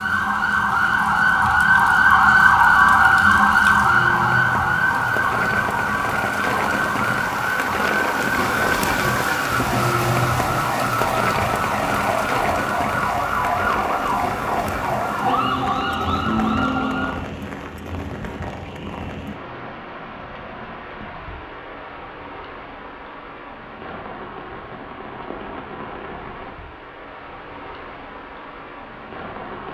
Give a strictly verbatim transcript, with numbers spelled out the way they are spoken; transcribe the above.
(no speech)